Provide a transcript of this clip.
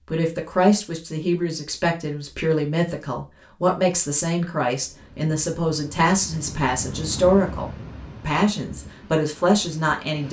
But if the Christ which the Hebrews expected was purely mythical, what makes the same Christ, in the supposed Tacitus passage, historical? Passions, but his flesh is not any